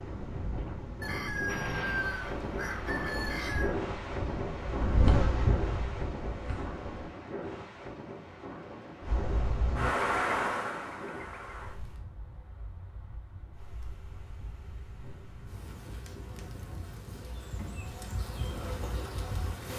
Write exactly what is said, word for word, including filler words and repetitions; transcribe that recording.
(no speech)